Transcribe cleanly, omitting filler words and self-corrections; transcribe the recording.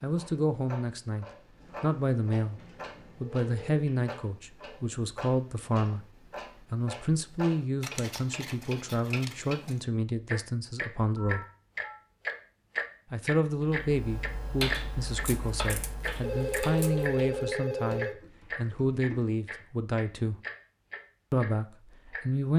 I was to go home next night, not by the mail, but by the heavy night coach, which was called the Farmer, and was principally used by country people traveling short intermediate distances upon the road. I thought of the little baby who, Mrs. Creakle said, had been pining away for some time, and who, they believed, would die too. Brought back, and we went